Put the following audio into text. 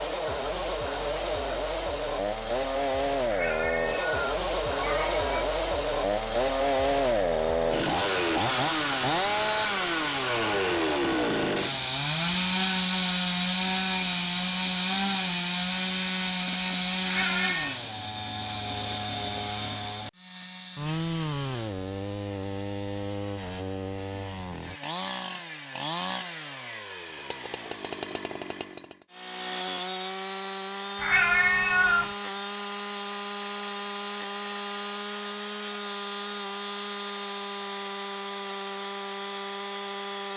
(no speech)